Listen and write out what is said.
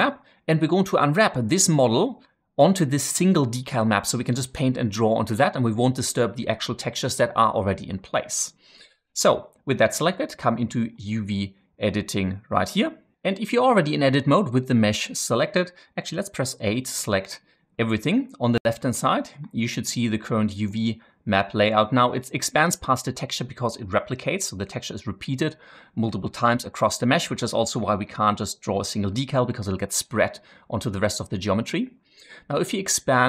map, and we're going to unwrap this model onto this single decal map. So we can just paint and draw onto that, and we won't disturb the actual textures that are already in place. So with that selected, come into UV editing right here. And if you're already in edit mode with the mesh selected, actually let's press A to select everything. On the left-hand side, you should see the current UV map layout. Now it expands past the texture because it replicates, so the texture is repeated multiple times across the mesh, which is also why we can't just draw a single decal, because it'll get spread onto the rest of the geometry. Now if you expand